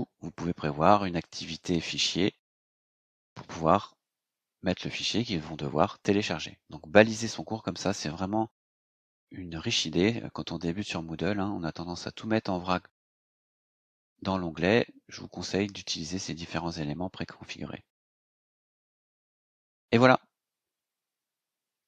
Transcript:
vous pouvez prévoir une activité fichier pour pouvoir mettre le fichier qu'ils vont devoir télécharger. Donc baliser son cours comme ça, c'est vraiment une riche idée. Quand on débute sur Moodle, on a tendance à tout mettre en vrac dans l'onglet. Je vous conseille d'utiliser ces différents éléments préconfigurés. Et voilà.